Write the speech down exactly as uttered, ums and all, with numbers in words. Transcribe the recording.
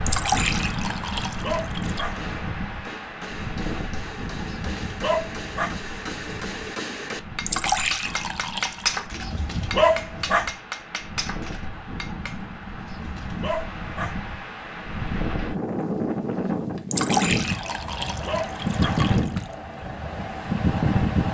(no speech)